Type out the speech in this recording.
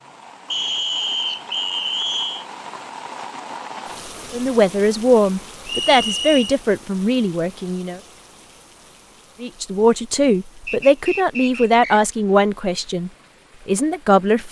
When the weather is warm, but that is very different from really working, you know. Reached the water too, but they could not leave without asking one question. Isn't the gobbler